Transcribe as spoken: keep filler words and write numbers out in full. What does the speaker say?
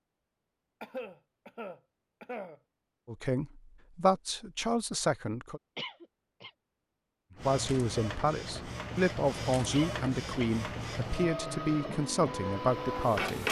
King that Charles the Second could whilst he was in Paris, Philip of Anjou and the Queen appeared to be consulting about departing.